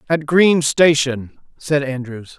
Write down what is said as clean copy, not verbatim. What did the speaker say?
"At Green Station," said Andrews.